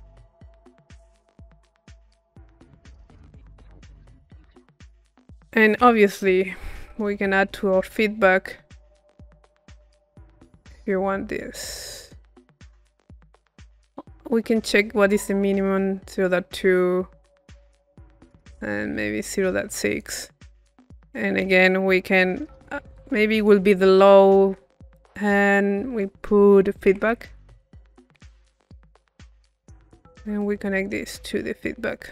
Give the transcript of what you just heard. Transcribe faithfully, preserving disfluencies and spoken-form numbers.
And obviously we can add to our feedback if you want this. We can check what is the minimum, zero point two and maybe zero point six. And again, we can, uh, maybe it will be the low, and we put feedback. And we connect this to the feedback.